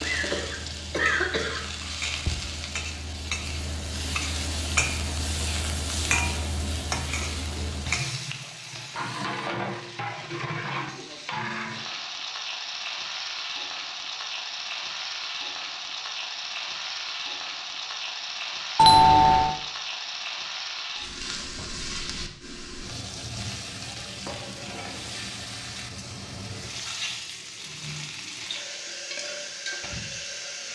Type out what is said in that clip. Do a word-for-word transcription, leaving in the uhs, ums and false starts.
(no speech)